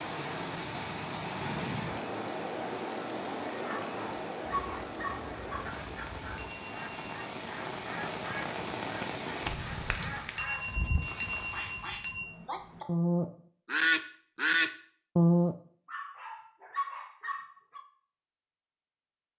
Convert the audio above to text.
(no speech)